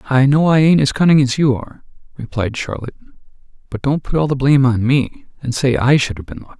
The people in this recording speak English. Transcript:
"I know I ain't as cunning as you are," replied Charlotte, "but don't put all the blame on me and say I should have been lucky."